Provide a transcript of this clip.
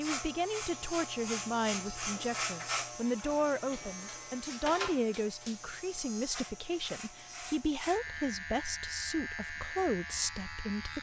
He was beginning to torture his mind with conjecture when the door opened, and to Don Diego's increasing mystification he beheld his best suit of clothes step into the